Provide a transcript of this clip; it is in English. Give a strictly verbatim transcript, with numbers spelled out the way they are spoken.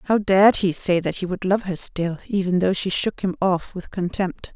How dared he say that he would love her still, even though she shook him off with contempt?